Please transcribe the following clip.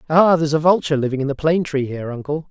Ah, there's a vulture living in the plane tree here, Uncle.